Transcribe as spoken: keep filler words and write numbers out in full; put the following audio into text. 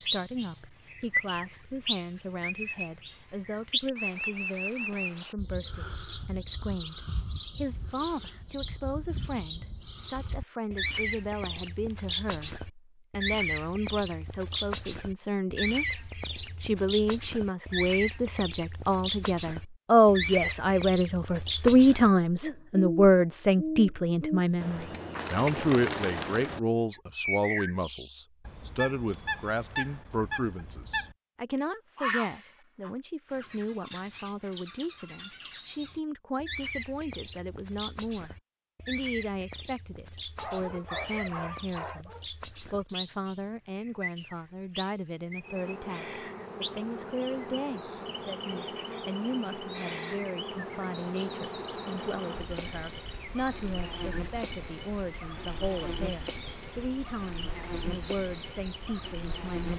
Starting up, he clasped his hands around his head as though to prevent his very brains from bursting, and exclaimed, "His father! To expose a friend, such a friend as Isabella had been to her, and then their own brother so closely concerned in it? She believed she must waive the subject altogether." Oh yes, I read it over three times, and the words sank deeply into my memory. Down through it lay great rolls of swallowing muscles, studded with grasping protuberances. I cannot forget that when she first knew what my father would do for them, she seemed quite disappointed that it was not more. Indeed, I expected it, for it is a family inheritance. Both my father and grandfather died of it in a third attack. The thing is clear as day, said he, and you must have had a very confiding nature, as well as a good heart, not to have suspected the origins of the whole affair. Three times, my words sank deeply into my memory.